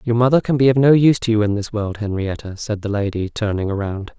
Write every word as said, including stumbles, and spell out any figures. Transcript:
"Your mother can be of no use to you in this world, Henrietta," said the lady, turning around.